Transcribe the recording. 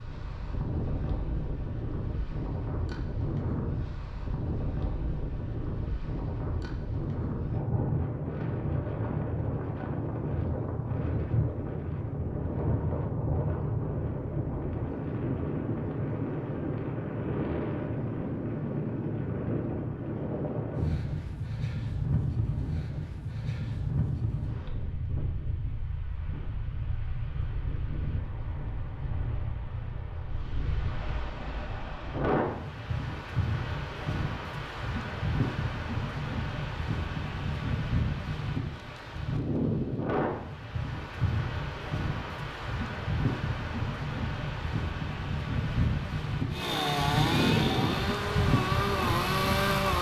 (no speech)